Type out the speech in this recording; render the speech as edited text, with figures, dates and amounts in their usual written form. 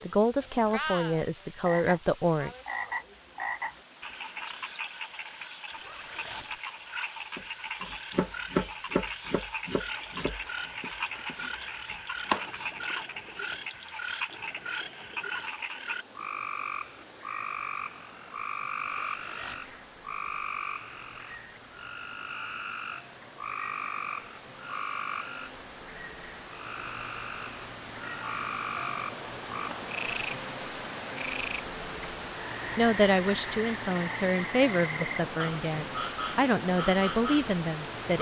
The gold of California is the color of the orange. Know that I wish to influence her in favor of the supper and dance. I don't know that I believe in them, said